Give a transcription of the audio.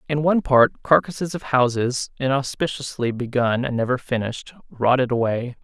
In one part, carcasses of houses, inauspiciously begun and never finished, rotted away,